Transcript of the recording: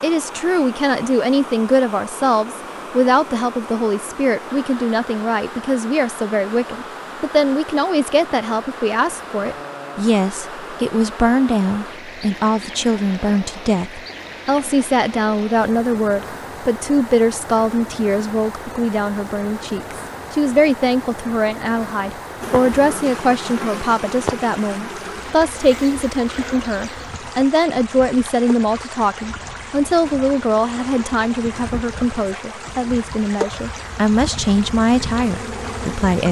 It is true we cannot do anything good of ourselves. Without the help of the Holy Spirit, we can do nothing right because we are so very wicked. But then we can always get that help if we ask for it. Yes, it was burned down, and all the children burned to death. Elsie sat down without another word, but 2 bitter scalding tears rolled quickly down her burning cheeks. She was very thankful to her Aunt Adelheid for addressing a question to her papa just at that moment, thus taking his attention from her, and then adroitly setting them all to talking, until the little girl had had time to recover her composure, at least in a measure. I must change my attire, replied